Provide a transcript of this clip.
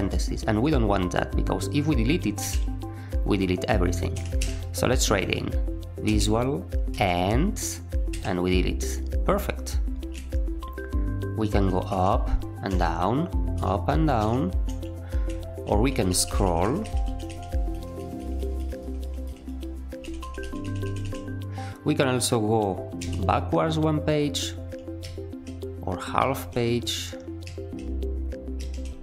parentheses, and we don't want that, because if we delete it, we delete everything. So let's write in visual and we delete. Perfect. We can go up and down, or we can scroll. We can also go backwards one page or half page.